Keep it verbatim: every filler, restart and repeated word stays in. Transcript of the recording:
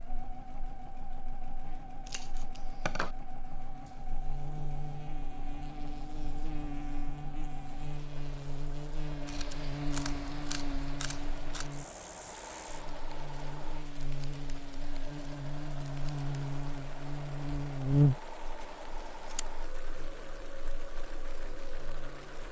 (no speech)